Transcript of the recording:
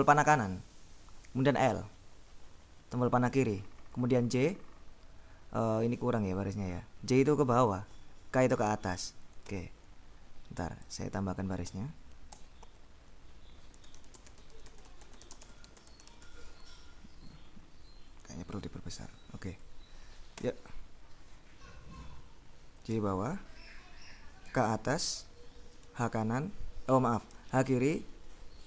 panah kanan, kemudian L, tombol panah kiri, kemudian J. Ini kurang ya barisnya ya. J itu ke bawah, K itu ke atas. Oke, ntar saya tambahkan barisnya. Kayaknya perlu diperbesar. Oke, ya. J bawah, K atas, H kanan, H kiri,